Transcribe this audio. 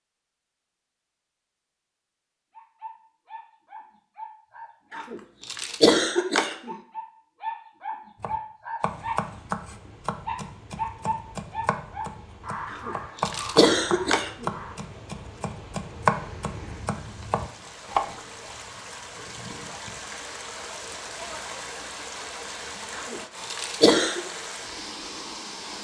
(no speech)